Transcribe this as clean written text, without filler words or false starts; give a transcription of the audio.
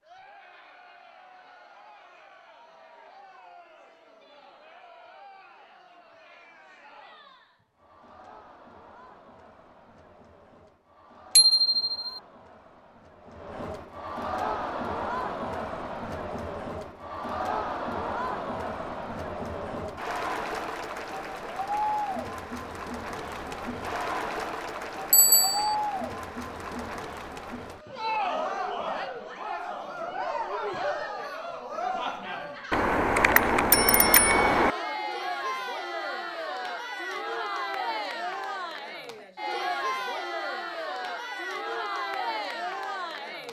(no speech)